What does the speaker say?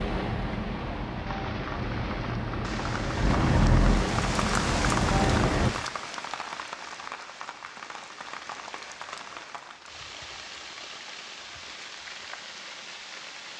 (no speech)